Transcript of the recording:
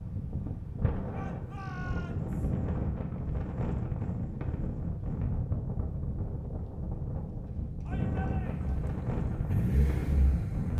(no speech)